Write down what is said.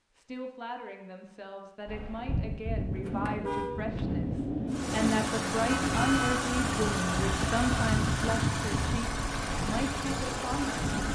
still flattering themselves that it might again revive to freshness, and that the bright unearthly bloom which sometimes flushed her cheeks might keep it from her.